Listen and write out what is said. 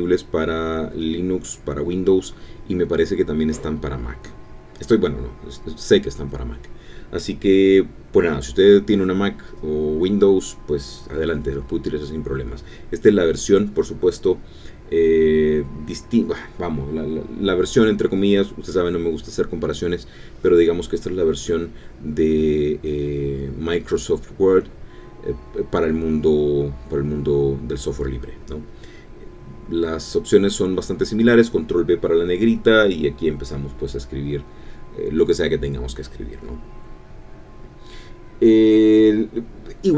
para Linux, para Windows, y me parece que también están para Mac. Sé que están para Mac. Así que, pues nada, si usted tiene una Mac o Windows, pues adelante, lo puede utilizar sin problemas. Esta es la versión, por supuesto, distinta. Vamos, la versión entre comillas, usted sabe, no me gusta hacer comparaciones, pero digamos que esta es la versión de Microsoft Word para el mundo del software libre, ¿no? Las opciones son bastante similares, control B para la negrita, y aquí empezamos pues a escribir lo que sea que tengamos que escribir, ¿no?